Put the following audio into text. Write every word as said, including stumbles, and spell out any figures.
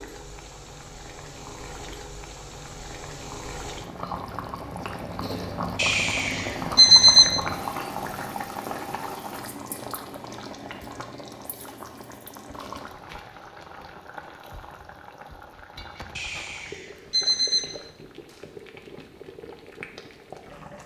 (no speech)